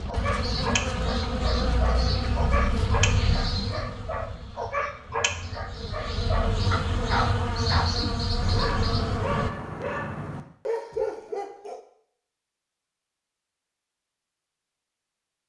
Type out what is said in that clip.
(no speech)